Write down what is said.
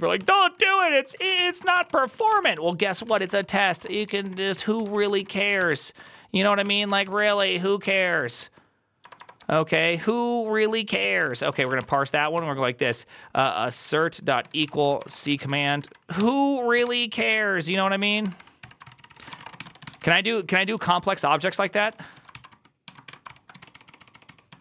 We're like, don't do it. It's not performant. Well, guess what? It's a test. You can just, who really cares? You know what I mean? Like, really, who cares? Okay, who really cares? Okay, we're gonna parse that one. We're going like this, assert.equal C command. Who really cares? You know what I mean? Can I do complex objects like that?